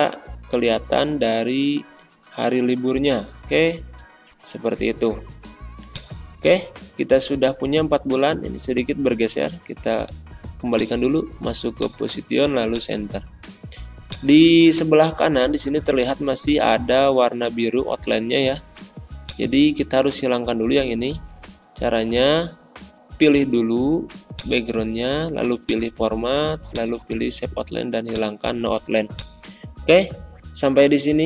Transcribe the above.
kelihatan dari hari liburnya. Oke, seperti itu. Oke, kita sudah punya 4 bulan. Ini sedikit bergeser, kita kembalikan dulu, masuk ke position lalu center. Di sebelah kanan di sini terlihat masih ada warna biru outline-nya ya. Jadi kita harus hilangkan dulu yang ini. Caranya pilih dulu background-nya, lalu pilih format, lalu pilih shape outline dan hilangkan no outline. Oke, sampai di sini